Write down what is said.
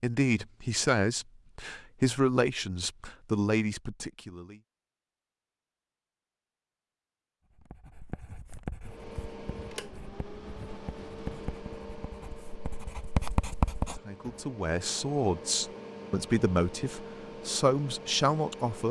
Indeed, he says, his relations, the ladies particularly, entitled to wear swords. Once be the motive, Soames shall not offer